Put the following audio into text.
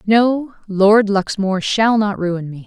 No, Lord Luxmore shall not ruin me.